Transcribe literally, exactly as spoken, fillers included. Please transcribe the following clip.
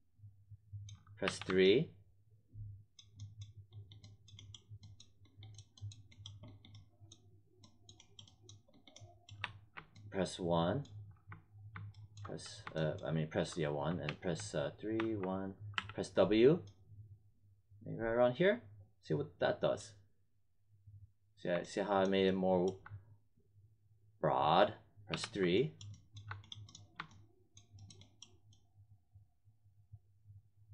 Press three. Press one. Press, uh, I mean, press yeah one and press uh, three, one. Press W. Maybe right around here. See what that does. See, see how I made it more broad. Press three.